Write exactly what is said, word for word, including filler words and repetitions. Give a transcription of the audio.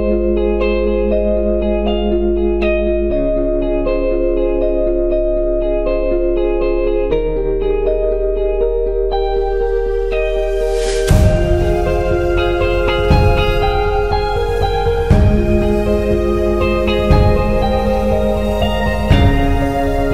(no speech)